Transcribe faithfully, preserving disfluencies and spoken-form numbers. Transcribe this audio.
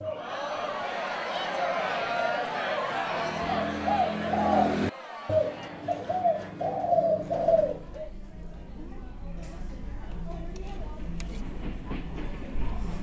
(no speech)